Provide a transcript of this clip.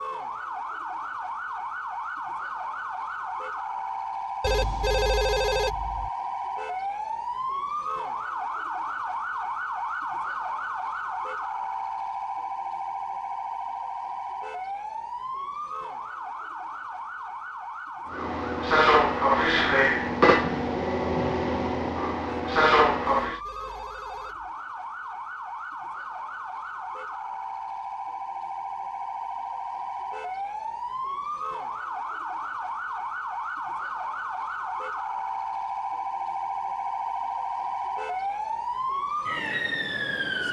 (no speech)